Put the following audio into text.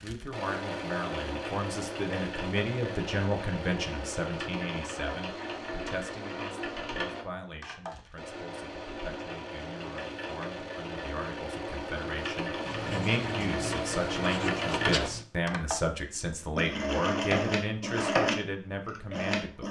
Luther Martin of Maryland informs us that in a committee of the General Convention of 1787, protesting against the proposed violation of the principles of the Perpetual Union formed under the Articles of Confederation, and made use of such language as this, examine the subject since the late war, gave it an interest which it had never commanded before.